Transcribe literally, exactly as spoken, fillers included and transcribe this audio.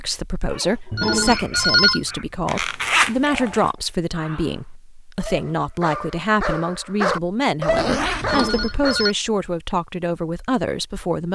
the proposer, seconds him, it used to be called, the matter drops for the time being. A thing not likely to happen amongst reasonable men, however, as the proposer is sure to have talked it over with others before the